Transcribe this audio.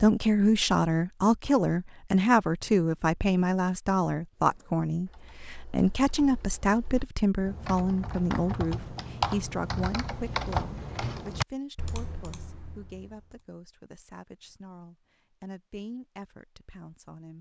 "Don't care who shot her. I'll kill her, and have her, too, if I pay my last dollar," thought Corny; and catching up a stout bit of timber fallen from the old roof, he struck one quick blow, which finished poor puss, who gave up the ghost with a savage snarl, and a vain effort to pounce on him.